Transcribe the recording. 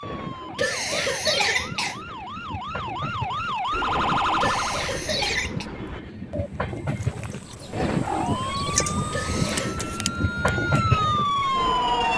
(no speech)